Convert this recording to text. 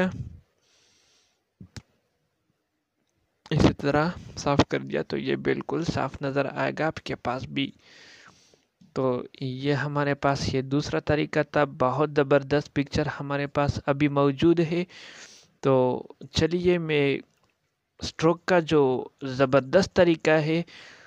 इसी तरह साफ कर दिया तो ये बिल्कुल साफ नज़र आएगा आपके पास भी। तो ये हमारे पास ये दूसरा तरीका था। बहुत ज़बरदस्त पिक्चर हमारे पास अभी मौजूद है। तो चलिए मैं स्ट्रोक का जो ज़बरदस्त तरीका है